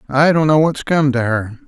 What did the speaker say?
I don't know what's come to her.